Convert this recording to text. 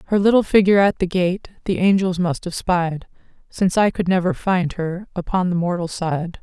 Her little figure at the gate the angels must have spied, since I could never find her upon the mortal side.